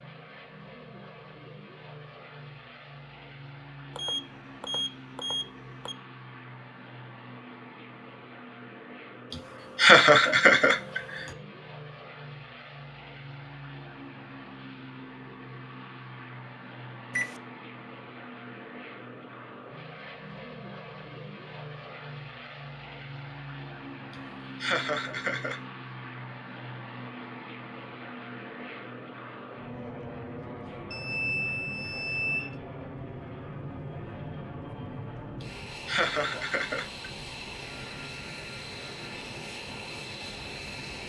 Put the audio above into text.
(no speech)